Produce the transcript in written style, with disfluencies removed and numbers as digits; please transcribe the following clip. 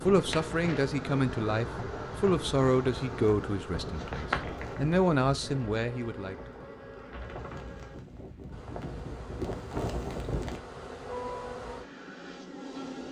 Full of suffering does he come into life, full of sorrow does he go to his resting place, and no one asks him where he would like to go.